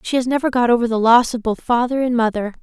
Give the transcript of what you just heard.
She has never got over the loss of both father and mother.